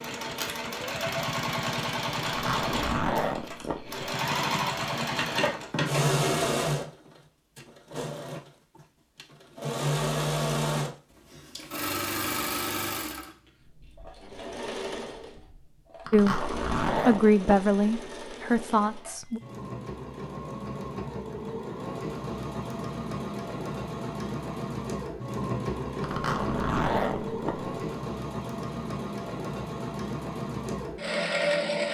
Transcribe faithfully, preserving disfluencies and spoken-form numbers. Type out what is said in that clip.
Agreed Beverly, her thoughts.